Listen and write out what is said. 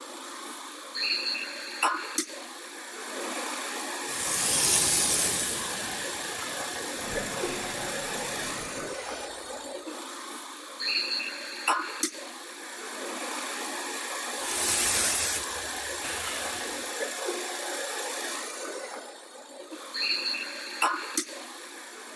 (no speech)